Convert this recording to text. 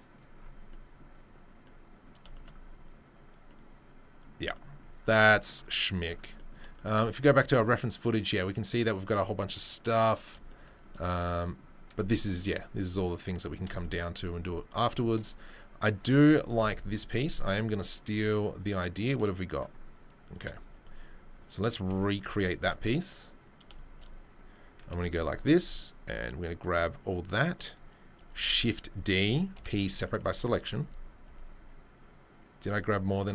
Yeah, that's schmick. If you go back to our reference footage, yeah, we can see that we've got a whole bunch of stuff. But this is, yeah, this is all the things that we can come down to and do it afterwards. I do like this piece. I am going to steal the idea. What have we got? Okay. So let's recreate that piece. I'm going to go like this, and we're going to grab all that. Shift D, P, separate by selection. Did I grab more than